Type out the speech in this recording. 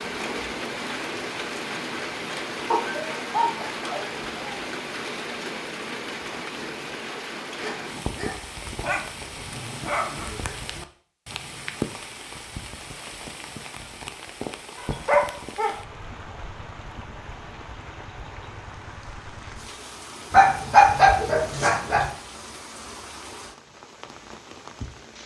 (no speech)